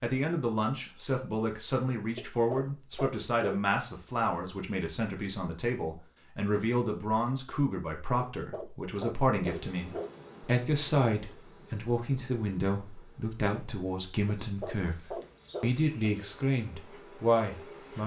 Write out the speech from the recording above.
At the end of the lunch, Seth Bullock suddenly reached forward, swept aside a mass of flowers which made a centerpiece on the table, and revealed a bronze cougar by Proctor, which was a parting gift to me. Edgar sighed, and walking to the window, looked out towards Gimmerton Kirk. Immediately exclaimed, "Why,